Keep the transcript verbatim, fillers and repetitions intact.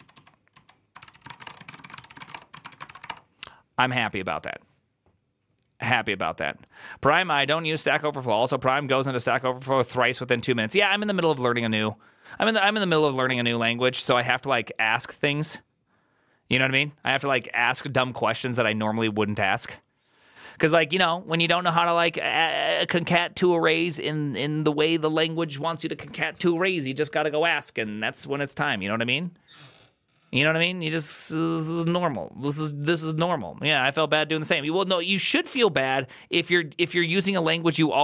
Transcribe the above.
I'm happy about that. Happy about that. Prime, I don't use Stack Overflow. Also, Prime goes into Stack Overflow thrice within two minutes. Yeah, I'm in the middle of learning a new. I'm in the I'm in the middle of learning a new language, so I have to like ask things. You know what I mean? I have to like ask dumb questions that I normally wouldn't ask. Because like you know, when you don't know how to like uh, concat two arrays in in the way the language wants you to concat two arrays, you just got to go ask, and that's when it's time. You know what I mean? You know what I mean? You just, this is normal. This is this is normal. Yeah, I felt bad doing the same. Well, no, you should feel bad if you're if you're using a language you